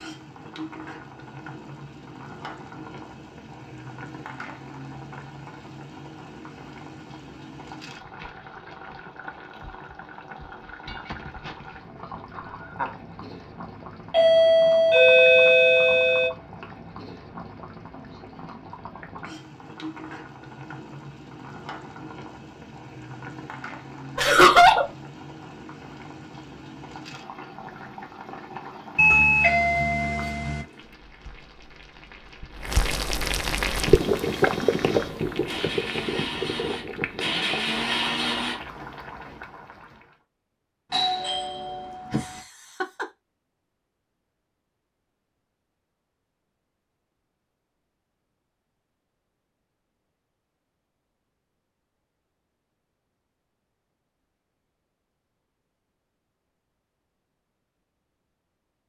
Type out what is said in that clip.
(no speech)